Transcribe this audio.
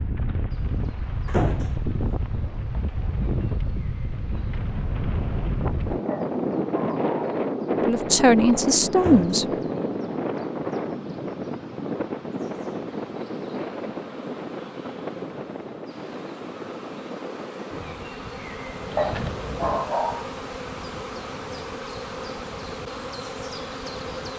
Of turning into stones.